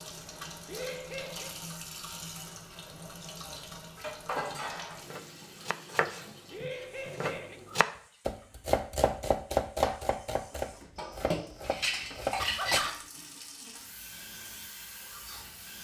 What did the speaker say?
(no speech)